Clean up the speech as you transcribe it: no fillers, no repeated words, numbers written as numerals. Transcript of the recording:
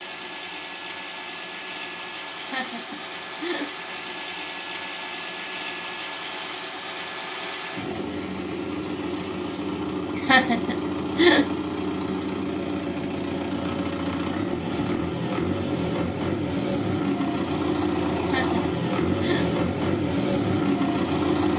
(no speech)